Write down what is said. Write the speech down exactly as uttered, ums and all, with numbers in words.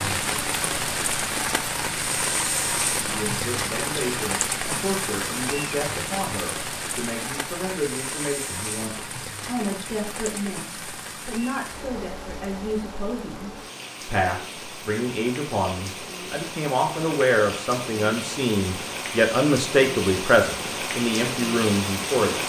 With this foundation, a court person then Jeff upon her to make him surrender the information he wanted. I am a desperate man, but not so desperate as you suppose me. Past, bringing age upon me, I became often aware of something unseen, yet unmistakably present, in the empty rooms and corridors.